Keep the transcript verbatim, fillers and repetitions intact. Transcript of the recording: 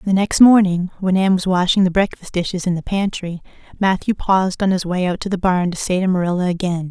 The next morning, when Anne was washing the breakfast dishes in the pantry, Matthew paused on his way out to the barn to say to Marilla again,